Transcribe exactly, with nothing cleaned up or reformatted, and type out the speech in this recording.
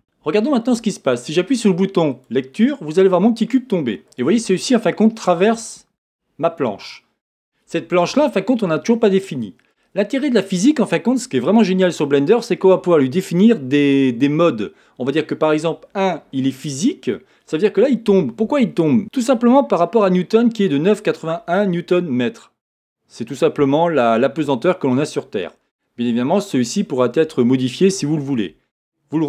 Regardons maintenant ce qui se passe. Si j'appuie sur le bouton lecture, vous allez voir mon petit cube tomber. Et vous voyez, celui-ci, en fin de compte, traverse ma planche. Cette planche-là, en fin de compte, on n'a toujours pas défini. L'intérêt de la physique, en fin de compte, ce qui est vraiment génial sur Blender, c'est qu'on va pouvoir lui définir des, des modes. On va dire que par exemple, un, il est physique, ça veut dire que là, il tombe. Pourquoi il tombe? Tout simplement par rapport à Newton qui est de neuf virgule quatre-vingt-un newton-mètre. C'est tout simplement la, la pesanteur que l'on a sur Terre. Bien évidemment, celui-ci pourra être modifié si vous le voulez. Vous le